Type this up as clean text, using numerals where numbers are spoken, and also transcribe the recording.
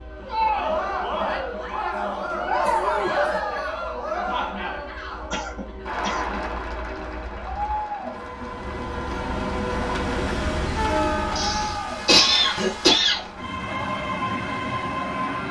(no speech)